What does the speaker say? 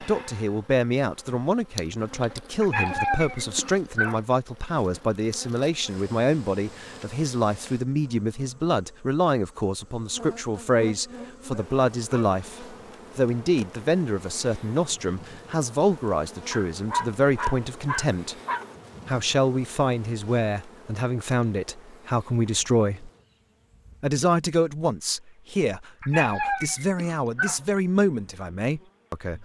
Doctor here will bear me out that on one occasion I tried to kill him for the purpose of strengthening my vital powers by the assimilation with my own body of his life through the medium of his blood, relying of course upon the scriptural phrase, "For the blood is the life," though indeed the vendor of a certain nostrum has vulgarised the truism to the very point of contempt. How shall we find his where, and having found it, how can we destroy? I desire to go at once, here, now, this very hour, this very moment, if I may. Okay.